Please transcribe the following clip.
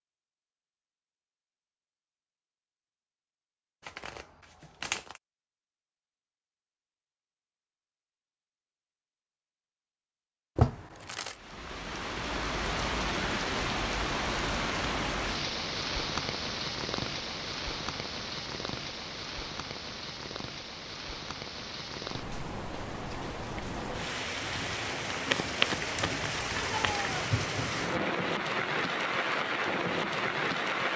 (no speech)